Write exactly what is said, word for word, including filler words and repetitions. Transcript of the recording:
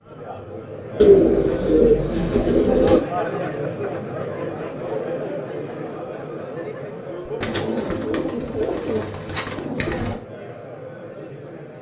(no speech)